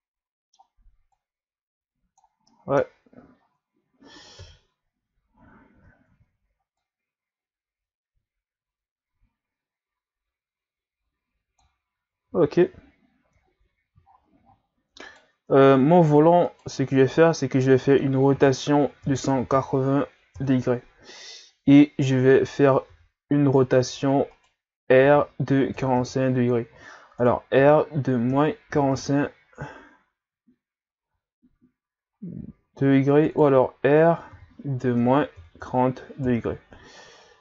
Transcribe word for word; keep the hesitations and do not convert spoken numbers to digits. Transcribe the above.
Ouais. Ok. Euh, mon volant, ce que je vais faire, c'est que je vais faire une rotation de cent quatre-vingts degrés. Et je vais faire une rotation R de quarante-cinq degrés. Alors, R de moins quarante-cinq degrés, ou alors R de moins trente degrés.